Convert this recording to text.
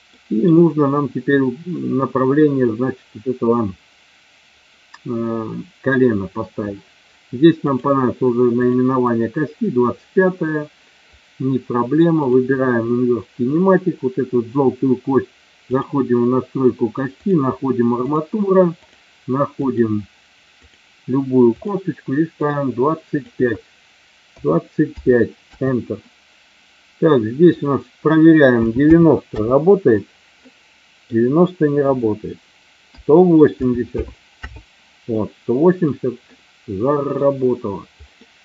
И нужно нам теперь направление, значит, вот этого колена поставить. Здесь нам понадобится уже наименование кости, 25-я, не проблема. Выбираем инверс кинематик, вот эту желтую кость. Заходим в настройку кости, находим арматура, находим любую косточку и ставим 25. 25, Enter. Так, здесь у нас проверяем, 90 работает, 90 не работает, 180, вот, 180 заработало.